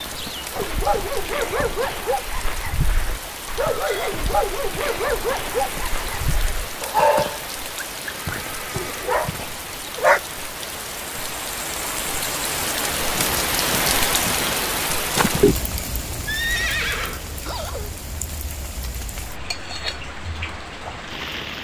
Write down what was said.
(no speech)